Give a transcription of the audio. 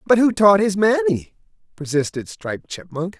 "But who taught his Manny?" persisted Striped Chipmunk.